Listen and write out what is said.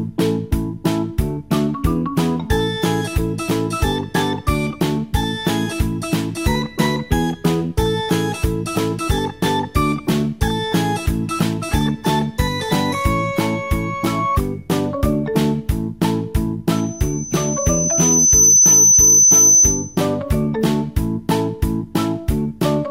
(no speech)